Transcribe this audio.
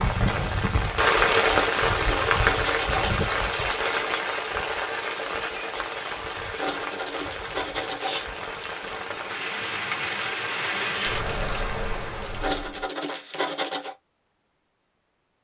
(no speech)